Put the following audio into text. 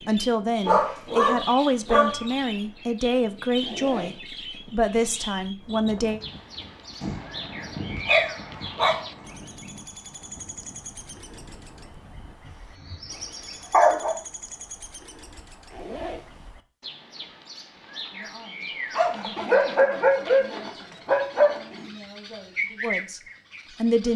Until then, it had always been to Mary a day of great joy. But this time, when the day woods and the